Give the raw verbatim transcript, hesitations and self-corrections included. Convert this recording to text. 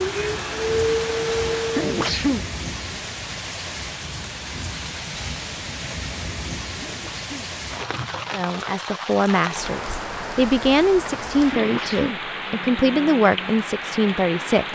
Known as the Four Masters. They began in sixteen thirty-two and completed the work in sixteen thirty-six.